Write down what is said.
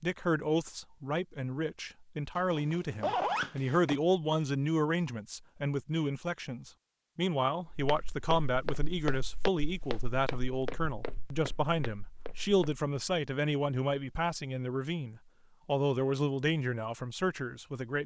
Dick heard oaths, ripe and rich, entirely new to him, and he heard the old ones in new arrangements and with new inflections. Meanwhile, he watched the combat with an eagerness fully equal to that of the old colonel, just behind him, shielded from the sight of anyone who might be passing in the ravine, although there was little danger now from searchers with a great